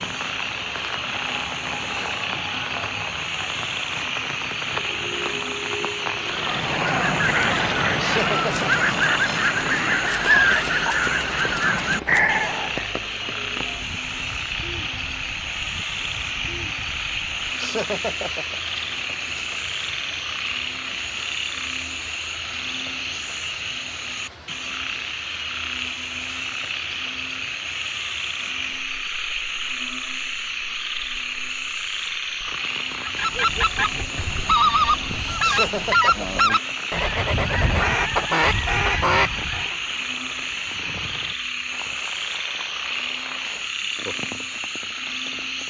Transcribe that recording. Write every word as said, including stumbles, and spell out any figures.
(no speech)